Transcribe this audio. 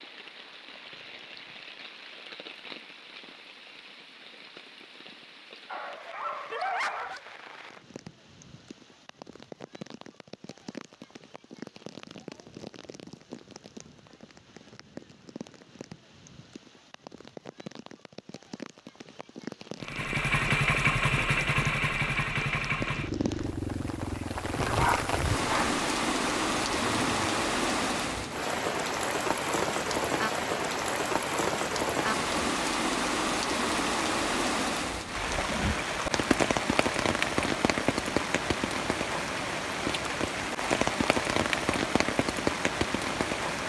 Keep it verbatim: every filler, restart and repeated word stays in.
(no speech)